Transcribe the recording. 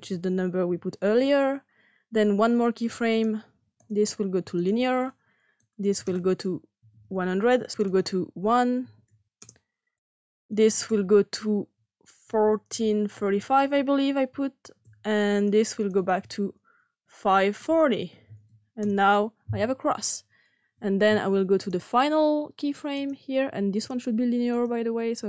which is the number we put earlier. Then one more keyframe. This will go to linear. This will go to 100. This will go to 1. This will go to 1435, I believe I put. And this will go back to 540. And now I have a cross. And then I will go to the final keyframe here, and this one should be linear, by the way, so